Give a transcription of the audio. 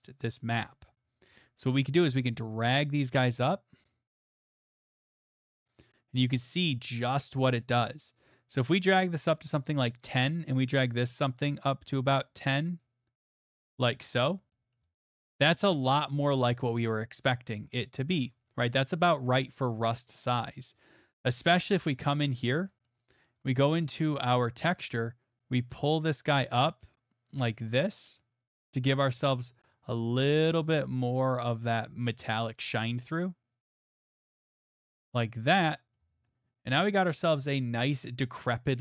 this map. So what we can do is we can drag these guys up. And you can see just what it does. So if we drag this up to something like 10 and we drag this something up to about 10, like so, that's a lot more like what we were expecting it to be, right? That's about right for Rust size, especially if we come in here, we go into our texture, we pull this guy up like this to give ourselves a little bit more of that metallic shine through, like that. And now we got ourselves a nice decrepit